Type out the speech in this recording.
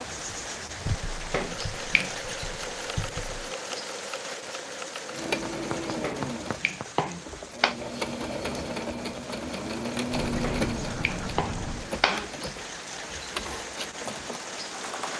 (no speech)